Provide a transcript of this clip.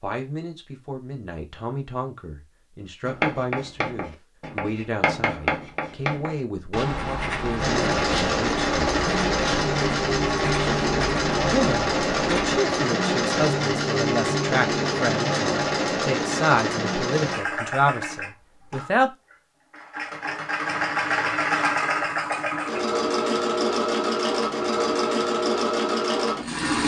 5 minutes before midnight, Tommy Tonker, instructed by Mr. New, who waited outside, came away with 1 pocket full of Chief's husbands were less attractive friends to take sides in a political controversy without